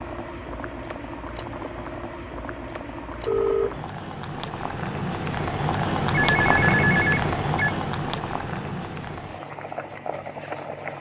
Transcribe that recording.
(no speech)